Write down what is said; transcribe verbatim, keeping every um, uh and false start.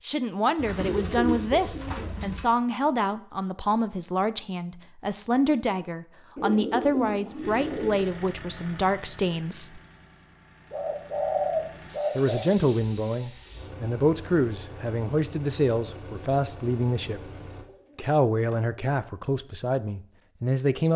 Shouldn't wonder that it was done with this. And Thong held out, on the palm of his large hand, a slender dagger, on the otherwise bright blade of which were some dark stains. There was a gentle wind blowing, and the boat's crews, having hoisted the sails, were fast leaving the ship. Cow Whale and her calf were close beside me, and as they came